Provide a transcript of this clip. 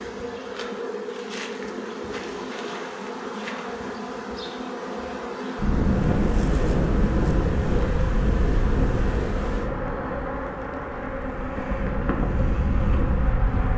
(no speech)